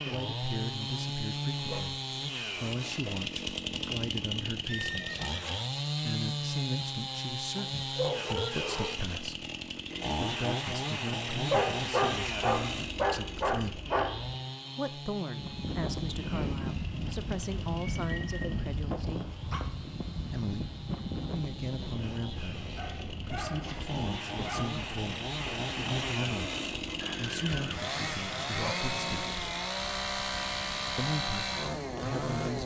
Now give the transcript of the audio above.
Light appeared and disappeared frequently, while as she watched, it glided under her casement, and at the same instant she was certain that a footstep passed, for the darkness did not permit her to distinguish clearly except the flame. "What Thorn?" asked Mr. Carlyle, suppressing all signs of incredulity. Emily, looking again upon the rampart, perceived the form she had seen before. It moved normally, and soon after she thought she heard a footstep. The rampart, the heavily raised